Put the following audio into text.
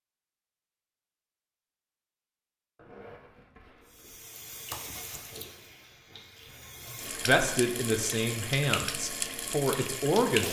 vested in the same hands, for its organs